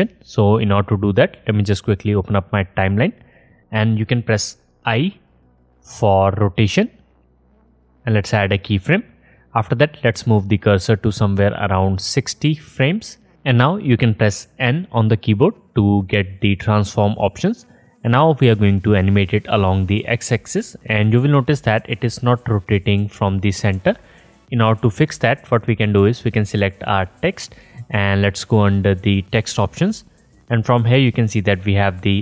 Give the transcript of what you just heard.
So in order to do that, let me just quickly open up my timeline, and you can press I for rotation, and let's add a keyframe. After that, let's move the cursor to somewhere around 60 frames. And now you can press N on the keyboard to get the transform options. And now we are going to animate it along the x-axis, and you will notice that it is not rotating from the center. In order to fix that, what we can do is we can select our text, and let's go under the text options. And from here you can see that we have the